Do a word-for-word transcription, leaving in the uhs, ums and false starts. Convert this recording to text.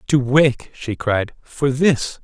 To wake, she cried, for this.